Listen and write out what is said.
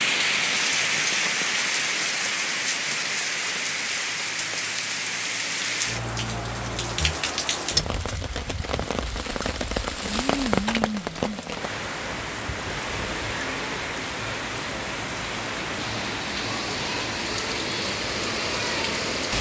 (no speech)